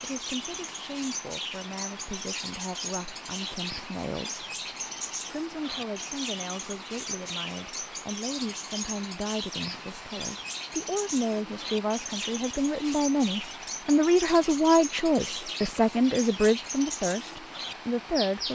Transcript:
It is considered shameful for a man of position to have rough, unkempt nails. Crimson-colored fingernails were greatly admired, and ladies sometimes dyed them this color. The ordinary history of our country has been written by many, and the reader has a wide choice. The second is abridged from the first, and the third from